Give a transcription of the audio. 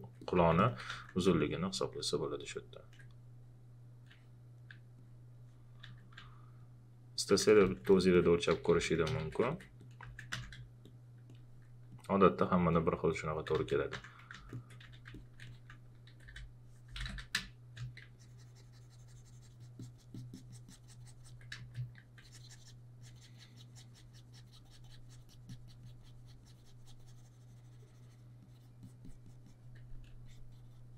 quloqni uzunligini hisoblasa bo'ladi shu yerda. Istasanglar bitta o'zingizda o'lchab ko'rishingiz mumkin. Odatda hammada bir xil shunaqa to'g'ri keladi.